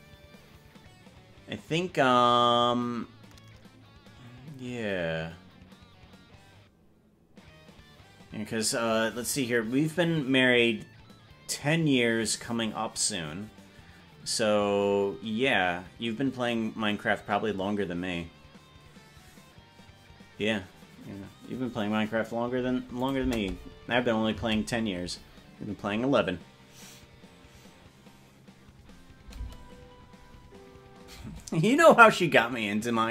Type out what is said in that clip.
I think, yeah. Because, let's see here. We've been married 10 years coming up soon. So, yeah. You've been playing Minecraft probably longer than me. Yeah. You've been playing Minecraft longer than me. I've been only playing 10 years. You've been playing 11. You know how she got me into Minecraft.